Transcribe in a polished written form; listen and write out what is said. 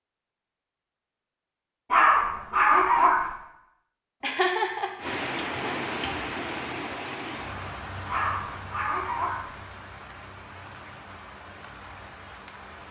(no speech)